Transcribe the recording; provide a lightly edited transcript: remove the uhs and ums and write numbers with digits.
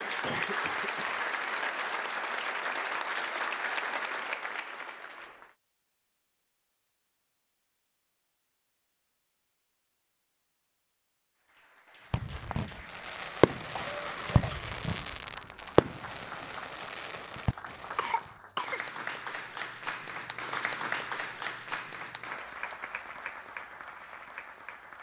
(no speech)